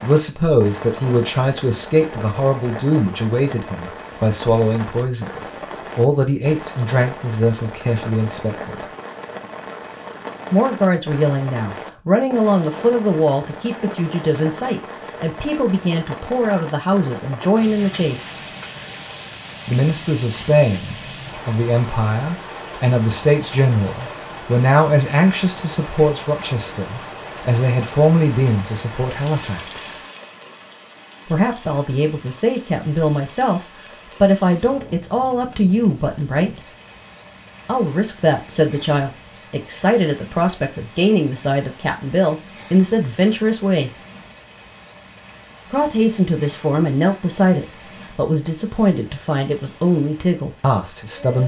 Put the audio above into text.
It was supposed that he would try to escape the horrible doom which awaited him by swallowing poison. All that he ate and drank was therefore carefully inspected. More guards were yelling now, running along the foot of the wall to keep the fugitive in sight, and people began to pour out of the houses and join in the chase. The ministers of Spain, of the Empire, and of the States General were now as anxious to support Rochester as they had formerly been to support Halifax. Perhaps I'll be able to save Captain Bill myself, but if I don't, it's all up to you, Button-Bright. I'll risk that, said the child, excited at the prospect of gaining the side of Captain Bill in this adventurous way. Trot hastened to this form and knelt beside it, but was disappointed to find it was only Tiggle. Asked his stubborn